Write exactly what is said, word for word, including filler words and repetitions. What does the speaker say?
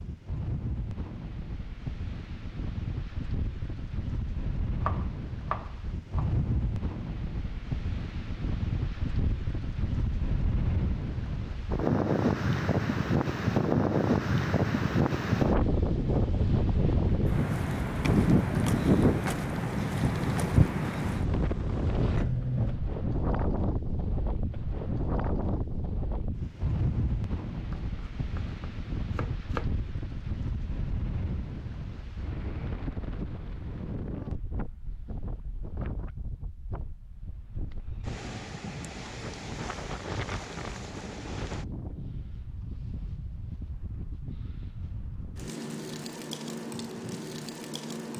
(no speech)